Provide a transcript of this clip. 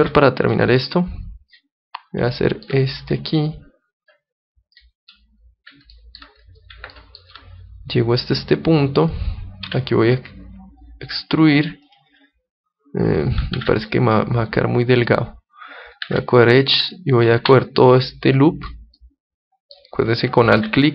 Para terminar esto, voy a hacer este aquí. Llego hasta este punto. Aquí voy a extruir. Me parece que me va a quedar muy delgado. Voy a coger Edge y voy a coger todo este loop. Acuérdense con Alt clic